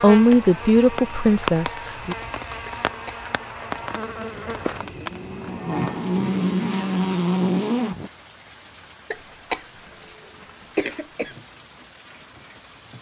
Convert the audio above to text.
Only the beautiful princess